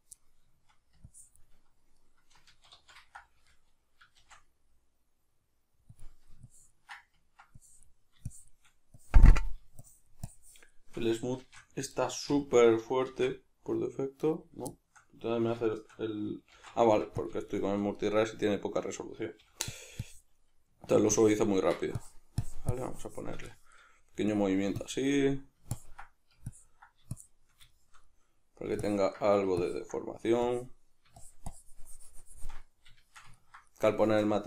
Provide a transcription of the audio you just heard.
El smooth está súper fuerte por defecto, ¿no? Entonces me hace el... Ah, vale, porque estoy con el multi-res y tiene poca resolución. Entonces lo suaviza muy rápido. Vale, vamos a ponerle un pequeño movimiento así, para que tenga algo de deformación. Que al poner el